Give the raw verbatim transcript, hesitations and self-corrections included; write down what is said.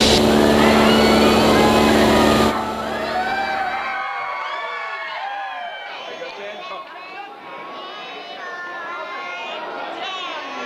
(no speech)